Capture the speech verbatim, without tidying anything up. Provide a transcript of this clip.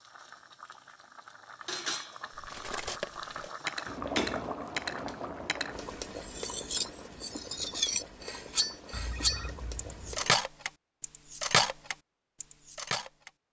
(no speech)